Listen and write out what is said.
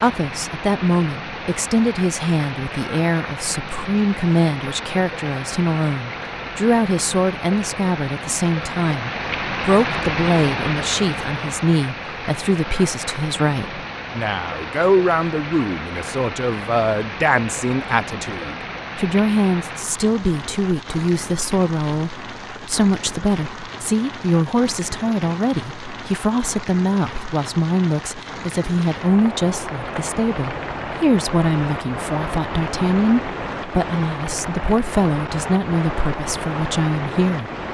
Uthas, at that moment, extended his hand with the air of supreme command which characterized him alone, drew out his sword and the scabbard at the same time, broke the blade in the sheath on his knee, and threw the pieces to his right. Now, go round the room in a sort of dancing attitude. Should your hands still be too weak to use this sword, Raoul, so much the better. See, your horse is tired already. He froths at the mouth, whilst mine looks as if he had only just left the stable. Here's what I'm looking for, thought D'Artagnan. But alas, the poor fellow does not know the purpose for which I am here.